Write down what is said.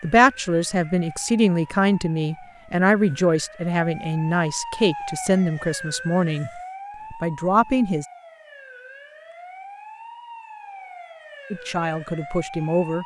The bachelors have been exceedingly kind to me, and I rejoiced at having a nice cake to send them Christmas morning. By dropping his, the child could have pushed him over.